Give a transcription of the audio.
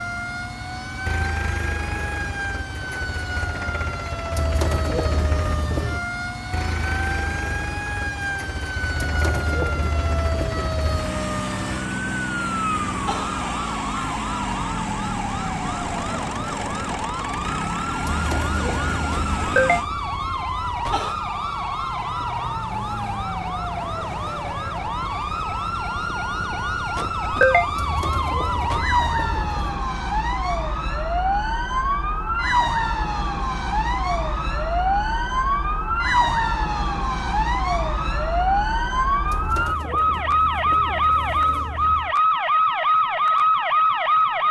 (no speech)